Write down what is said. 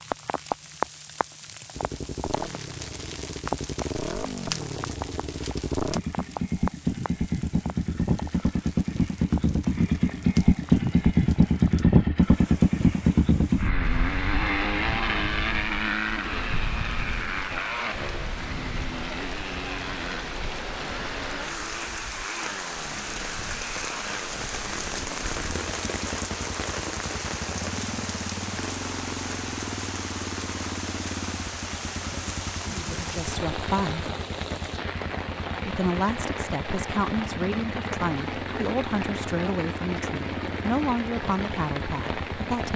Just roughed by. With an elastic step, his countenance radiant of triumph, the old hunter strode away from the tree, no longer upon the paddle path, but that